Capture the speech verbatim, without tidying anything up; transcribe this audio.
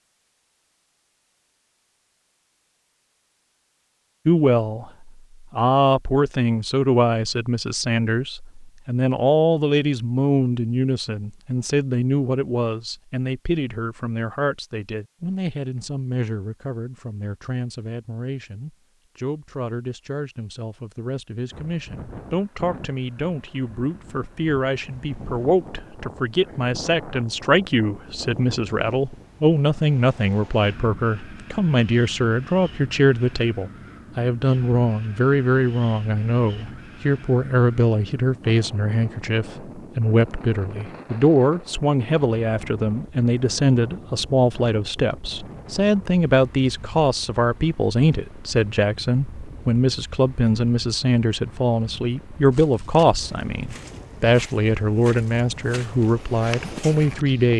Too well. "Ah, poor thing, so do I," said Missus Sanders, and then all the ladies moaned in unison, and said they knew what it was, and they pitied her from their hearts, they did. When they had in some measure recovered from their trance of admiration, Job Trotter discharged himself of the rest of his commission. "Don't talk to me, don't, you brute, for fear I should be provoked to forget my sect and strike you," said Missus Rattle. "Oh, nothing, nothing," replied Perker. "Come, my dear sir, draw up your chair to the table. I have done wrong, very, very wrong, I know." Here poor Arabella hid her face in her handkerchief, and wept bitterly. The door swung heavily after them, and they descended a small flight of steps. "Sad thing about these costs of our peoples, ain't it?" said Jackson, when Missus Clubpins and Missus Sanders had fallen asleep. "Your bill of costs, I mean." Bashfully at her lord and master, who replied, "Only three days."